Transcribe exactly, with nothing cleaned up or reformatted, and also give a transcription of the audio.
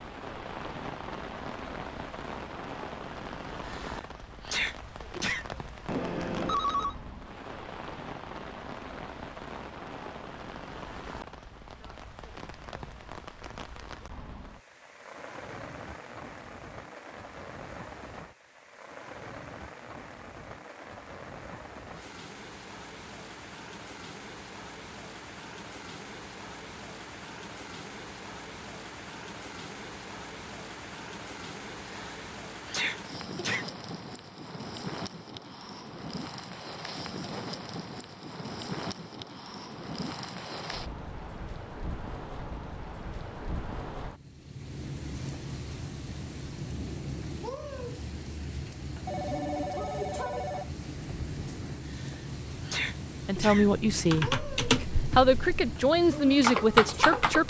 And tell me what you see. How the cricket joins the music with its chirp, chirp,